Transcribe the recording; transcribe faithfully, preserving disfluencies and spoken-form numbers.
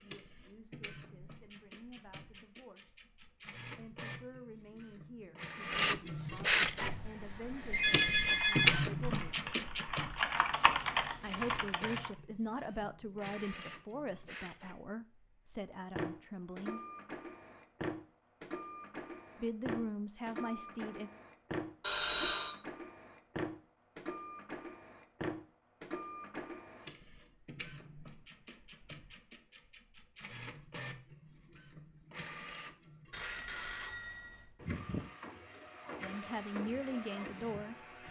refuse to assist in bringing about the divorce and prefer remaining here to and avenge itself upon the forgiveness. I hope your worship is not about to ride into the forest at that hour, said Adam, trembling. Bid the grooms have my steed and... Then, having nearly gained the door,